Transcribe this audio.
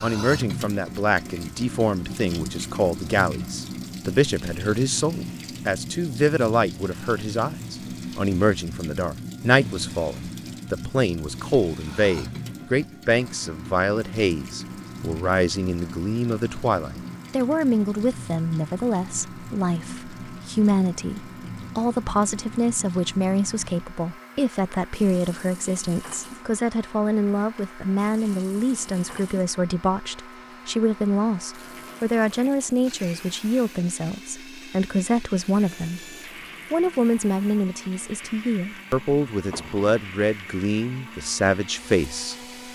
on emerging from that black and deformed thing which is called the galleys. The bishop had hurt his soul, as too vivid a light would have hurt his eyes, on emerging from the dark. Night was falling. The plain was cold and vague. Great banks of violet haze were rising in the gleam of the twilight. There were mingled with them, nevertheless, life, humanity, all the positiveness of which Marius was capable. If at that period of her existence, Cosette had fallen in love with a man in the least unscrupulous or debauched, she would have been lost, for there are generous natures which yield themselves, and Cosette was one of them. One of woman's magnanimities is to yield. Purpled with its blood-red gleam, the savage face